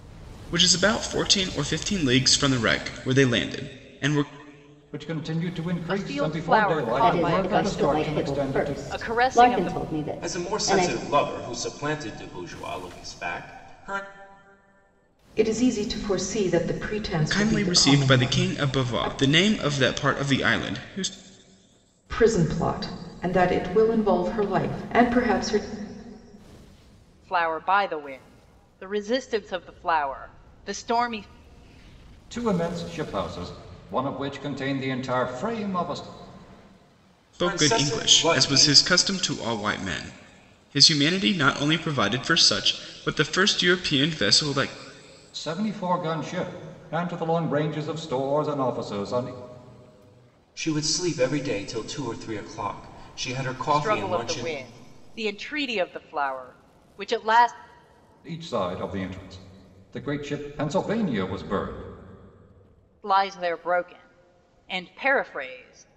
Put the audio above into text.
which is about 14 or 15 leagues from the wreck where they landed, and were which continued to increase. A field flower caught by a gunshot first. A caressing of the... told me this. As a more sensitive lover who supplanted de Bourgeois looking back, her... It is easy to foresee that the pretense kindly received by the King of Bavaria, the name of that part of the island, whose prison plot, and that it will involve her life, and perhaps her... Flower by the wind. The resistance of the flower. The stormy... 2 immense ship houses, one of which contained the entire frame of a... Spoke good English, as was his custom to all white men. His humanity not only provided for such, but the first European vessel that... 74-gun ship, and to the long ranges of stores and offices on... She would sleep every day till 2 or 3 o'clock. She had her coffee and luncheon... Struggle of the wind. The entreaty of the flower, which at last... Each side of the entrance. The great ship Pennsylvania was burned. Lies there broken, and paraphrased,